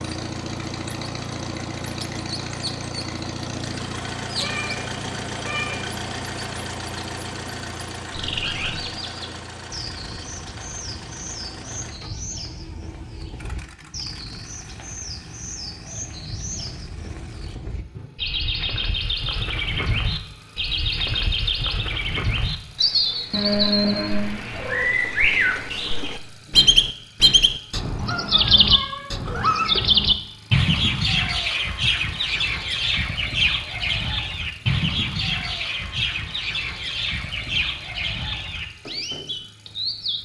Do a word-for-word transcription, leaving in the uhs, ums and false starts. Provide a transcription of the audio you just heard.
(no speech)